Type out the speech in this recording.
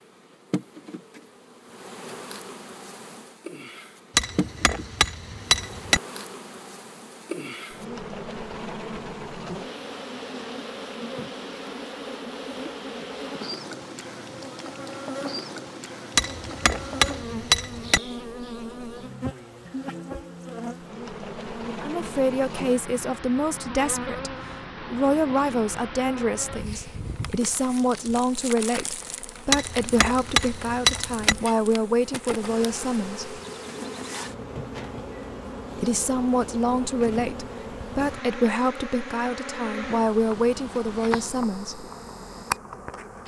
I'm afraid your case is of the most desperate. Royal rivals are dangerous things. It is somewhat long to relate, but it will help to beguile the time while we are waiting for the royal summons. It is somewhat long to relate, but it will help to beguile the time while we are waiting for the royal summons.